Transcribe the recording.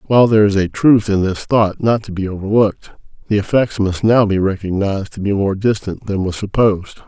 While there is a truth in this thought not to be overlooked, the effects must now be recognized to be more distant than was supposed.